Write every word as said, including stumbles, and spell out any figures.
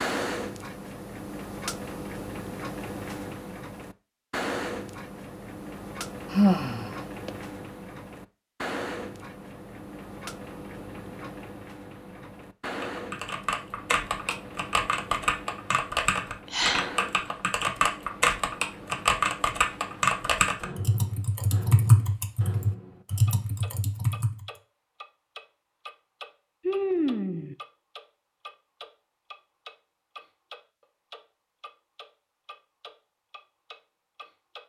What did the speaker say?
(no speech)